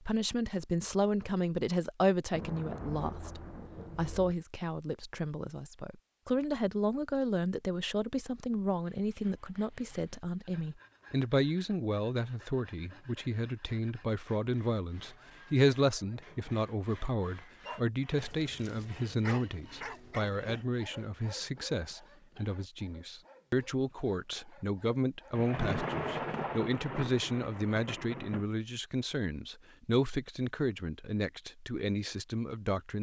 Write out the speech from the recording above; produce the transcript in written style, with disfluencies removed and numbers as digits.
Punishment has been slow in coming, but it has overtaken you at last." I saw his coward lips tremble as I spoke. Clorinda had long ago learned that there was sure to be something wrong in anything that could not be said to Aunt Emmy. And by using well that authority which he had obtained by fraud and violence, he has lessened, if not overpowered, our detestation of his enormities by our admiration of his success and of his genius. Spiritual courts, no government among pastors, no interposition of the magistrate in religious concerns, no fixed encouragement annexed to any system of doctrine